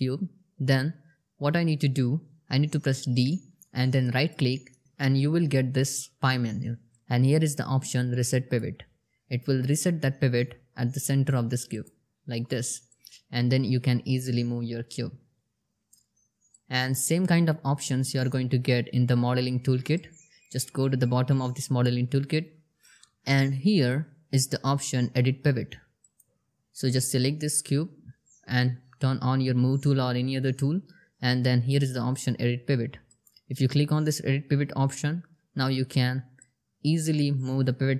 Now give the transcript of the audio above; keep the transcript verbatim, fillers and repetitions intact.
cube. Then what I need to do, I need to press D and then right click, and you will get this pie menu. And here is the option reset pivot. It will reset that pivot at the center of this cube like this, and then you can easily move your cube. And same kind of options you are going to get in the modeling toolkit. Just go to the bottom of this modeling toolkit, and here is the option edit pivot. So just select this cube and turn on your move tool or any other tool, and then here is the option edit pivot. If you click on this edit pivot option, now you can easily move the pivot